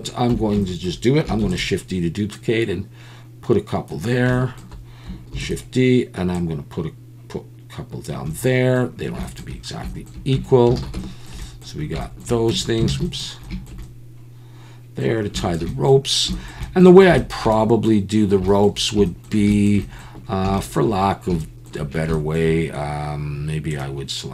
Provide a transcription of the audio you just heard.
I'm going to just do it. I'm going to Shift D to duplicate and put a couple there. Shift D, and I'm going to put a couple down there. They don't have to be exactly equal. So we got those things, oops, there to tie the ropes. And the way I'd probably do the ropes would be, for lack of a better way, maybe I would select